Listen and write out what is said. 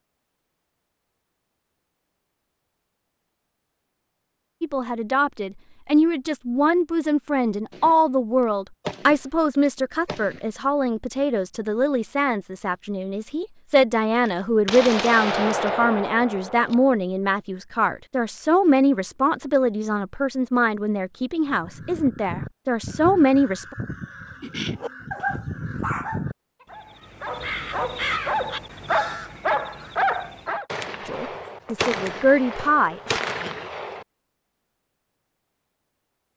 People had adopted, and you were just one bosom friend in all the world. "I suppose Mr. Cuthbert is hauling potatoes to the Lily Sands this afternoon, is he?" said Diana, who had ridden down to Mr. Harmon Andrews that morning in Matthew's cart. "There are so many responsibilities on a person's mind when they're keeping house, isn't there? There are so many to sit with Gertie Pye.